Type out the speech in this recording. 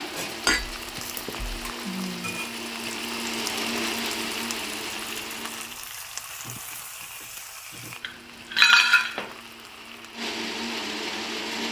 (no speech)